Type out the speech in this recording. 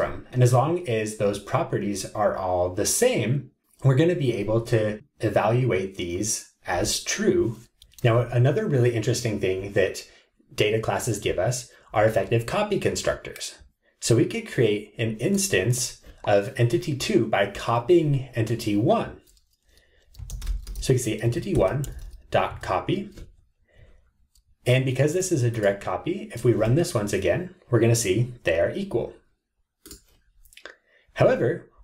from. And as long as those properties are all the same, we're going to be able to evaluate these as true. Now, another really interesting thing that data classes give us are effective copy constructors. So we could create an instance of entity 2 by copying entity 1. So you can see entity1.copy. And because this is a direct copy, if we run this once again, we're going to see they are equal. However,